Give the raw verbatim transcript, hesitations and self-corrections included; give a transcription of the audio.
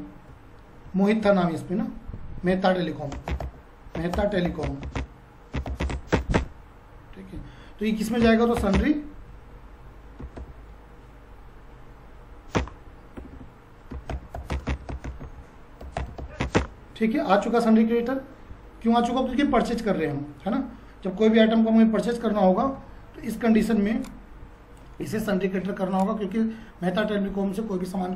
मोहित था नाम इसमें ना, मेहता टेलीकॉम, मेहता टेलीकॉम, ठीक है। तो ये किस में जाएगा, तो सन्ड्री ठीक है, आ चुका सन्ड्री क्रेडिटर। क्यों आ चुका, क्योंकि परचेज कर रहे हैं हम, है ना। जब कोई भी आइटम को हमें परचेज करना होगा तो इस कंडीशन में इसे सन्ड्री क्रेडिटर करना होगा, क्योंकि मेहता टेलीकॉम से कोई भी सामान